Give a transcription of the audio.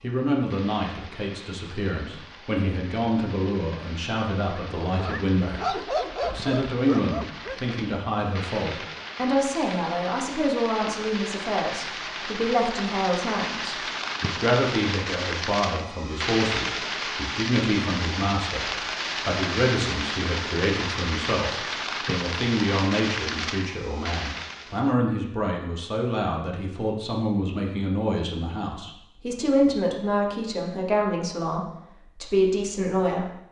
He remembered the night of Kate's disappearance, when he had gone to Ballure and shouted up at the lighted window. Sent her to England, thinking to hide her fault. And I say, Mallow, I suppose all Aunt Serena's affairs would be left in Hale's hands. His gravity had got acquired from his horses, his dignity from his master, but his reticence he had created for himself, being a thing beyond nature in creature or man. Clamour in his brain was so loud that he thought someone was making a noise in the house. He's too intimate with Mariquita and her gambling salon to be a decent lawyer.